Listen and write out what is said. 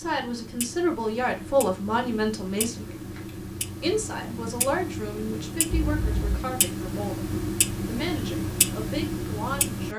Outside was a considerable yard full of monumental masonry. Inside was a large room in which 50 workers were carving or molding. The manager, a big, blond,